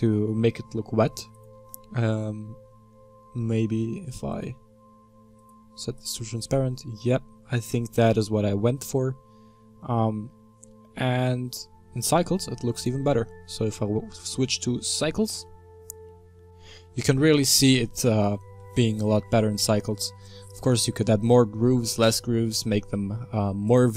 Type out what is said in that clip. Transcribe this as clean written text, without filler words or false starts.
to make it look wet. Maybe if I set this to transparent, yep, I think that is what I went for. And in cycles it looks even better. So if I switch to cycles, you can really see it being a lot better in cycles. Of course you could add more grooves, less grooves, make them more